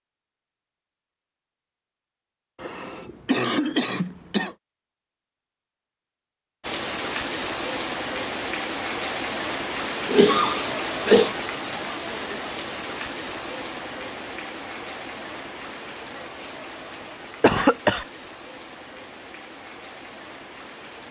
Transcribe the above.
(no speech)